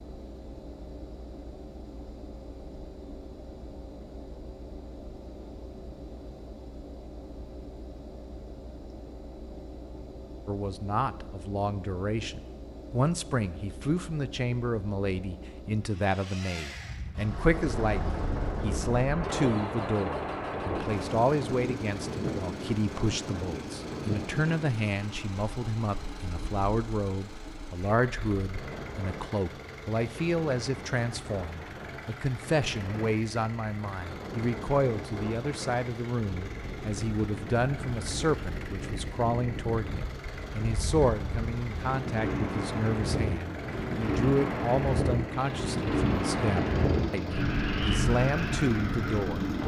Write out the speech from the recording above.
Was not of long duration. One spring he flew from the chamber of Milady into that of the maid, and quick as lightning he slammed to the door and placed all his weight against it while Kitty pushed the bolts. In a turn of the hand she muffled him up in a flowered robe, a large hood, and a cloak, till I feel as if transformed. A confession weighs on my mind. He recoiled to the other side of the room as he would have done from a serpent which was crawling toward him. And his sword coming in contact with his nervous hand, he drew it almost unconsciously from the scabbard. He slammed to the door.